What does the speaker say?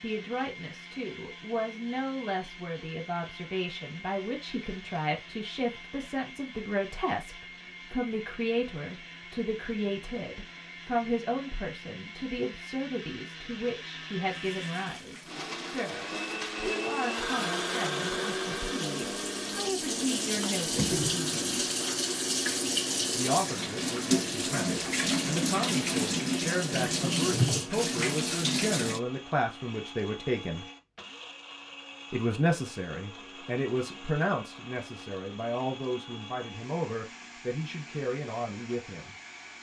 The adroitness, too, was no less worthy of observation, by which he contrived to shift the sense of the grotesque from the creator to the created, from his own person to the absurdities to which he had given rise. Sir, you are a common friend of Mr. P. I have received your note of this evening. The officer was richly premised, and the common soldiers shared that aversion to popery which was general in the class from which they were taken. It was necessary, and it was pronounced necessary by all those who invited him over, that he should carry an army with him.